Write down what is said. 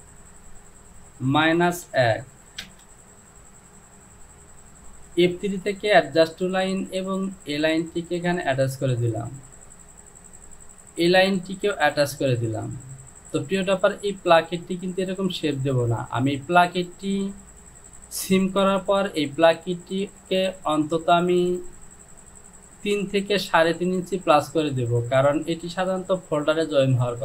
-1 F3 থেকে adjust two line এবং এই লাইনটিকে এখানে অ্যাটাচ করে দিলাম, এই লাইনটিকেও অ্যাটাচ করে দিলাম। তো প্রিয় টপার, এই প্লাকেটটি কিন্তু এরকম শেপ দেব না, আমি এই প্লাকেটটি সিম করার পর এই প্লাকেটটিকে অন্তত আমি 3 থেকে 3.5 ইঞ্চি প্লাস করে দেব, কারণ এটি সাধারণত ফোল্ডারে জয়েন হওয়ার